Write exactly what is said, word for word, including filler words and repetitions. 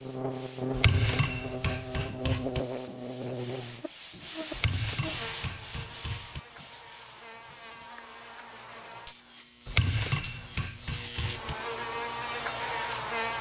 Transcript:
(no speech)